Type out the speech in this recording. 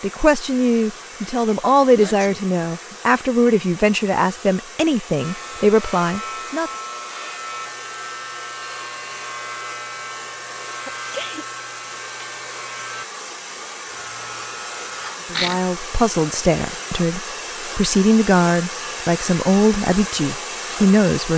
They question you, you tell them all they desire to know. Afterward, if you venture to ask them anything, they reply, nothing. A wild, puzzled stare entered, preceding the guard like some old habitué who knows where